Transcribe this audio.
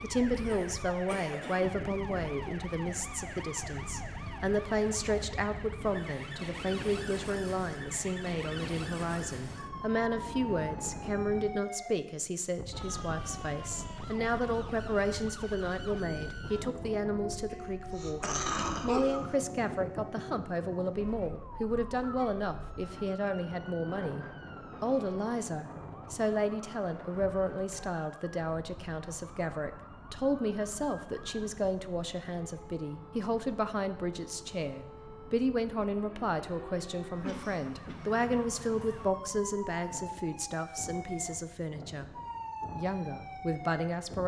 The timbered hills fell away, wave upon wave, into the mists of the distance, and the plain stretched outward from them to the faintly glittering line the sea made on the dim horizon. A man of few words, Cameron did not speak as he searched his wife's face, and now that all preparations for the night were made, he took the animals to the creek for water. Molly and Chris Gaverick got the hump over Willoughby Moore, who would have done well enough if he had only had more money. Old Eliza, so Lady Tallant irreverently styled the Dowager Countess of Gaverick, told me herself that she was going to wash her hands of Biddy. He halted behind Bridget's chair. Biddy went on in reply to a question from her friend. The wagon was filled with boxes and bags of foodstuffs and pieces of furniture. Younger, with budding aspirations,